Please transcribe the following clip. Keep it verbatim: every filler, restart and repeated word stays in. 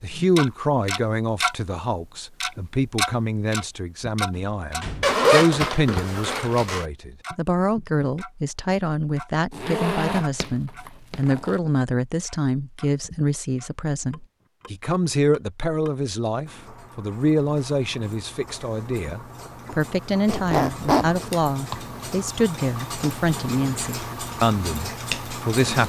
The hue and cry going off to the hulks, and people coming thence to examine the iron, Joe's opinion was corroborated. The borrowed girdle is tied on with that given by the husband, and the girdle mother at this time gives and receives a present. He comes here at the peril of his life for the realization of his fixed idea. Perfect and entire, without a flaw, they stood there confronting Nancy. London, for this happened.